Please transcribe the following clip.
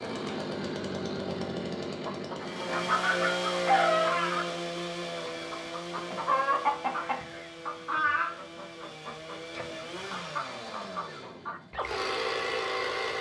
(no speech)